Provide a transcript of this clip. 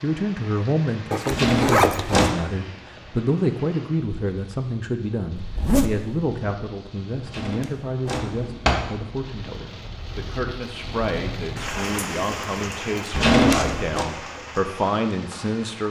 She returned to her home and consulted others at the farm about it, but though they quite agreed with her that something should be done, they had little capital to invest in the enterprises suggested by the fortune teller. The curtainous spray that screened the oncoming chaser died down. Her fine and sinister